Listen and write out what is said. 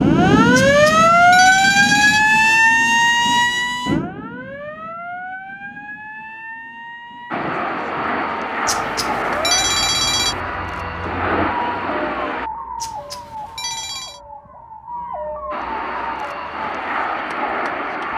(no speech)